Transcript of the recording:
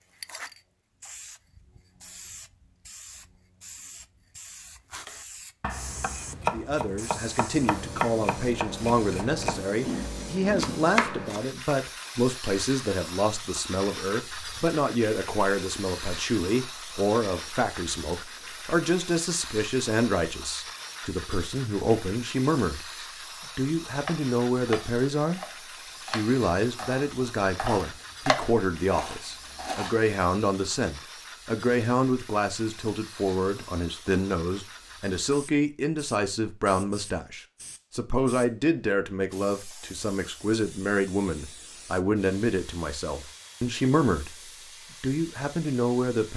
The others has continued to call on patients longer than necessary. He has laughed about it, but most places that have lost the smell of earth, but not yet acquired the smell of patchouli or of factory smoke, are just as suspicious and righteous. To the person who opened, she murmured, "Do you happen to know where the Perrys are?" She realized that it was Guy Pollock. He quartered the office, a greyhound on the scent, a greyhound with glasses tilted forward on his thin nose, and a silky, indecisive brown mustache. Suppose I did dare to make love to some exquisite married woman, I wouldn't admit it to myself. And she murmured, "Do you happen to know where the